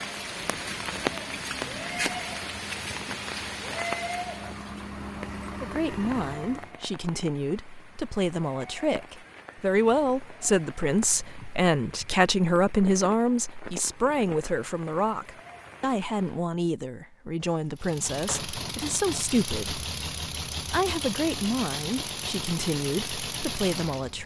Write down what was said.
The great mind, she continued, to play them all a trick. Very well, said the prince, and, catching her up in his arms, he sprang with her from the rock. I hadn't one either, rejoined the princess. It is so stupid. I have a great mind, she continued, to play them all a trick.